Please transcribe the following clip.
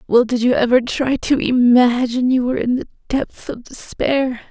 Well, did you ever try to imagine you were in the depths of despair?